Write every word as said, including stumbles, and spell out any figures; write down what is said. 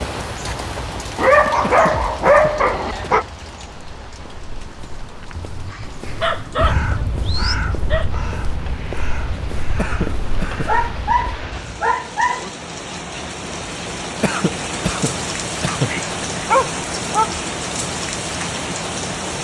(no speech)